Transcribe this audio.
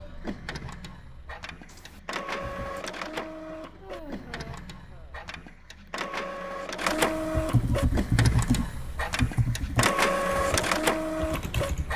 (no speech)